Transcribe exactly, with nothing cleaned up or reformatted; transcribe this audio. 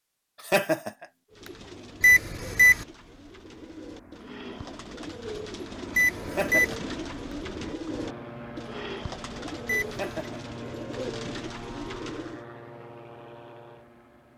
(no speech)